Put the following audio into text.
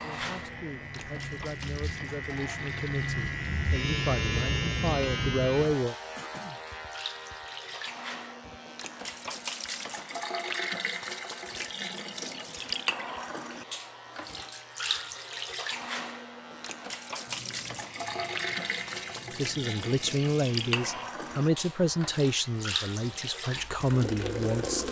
That's true. The Petrograd Military Revolutionary Committee, headed by the rank and file of the railway work. Officers and glittering ladies, amateur presentations of the latest French comedy awards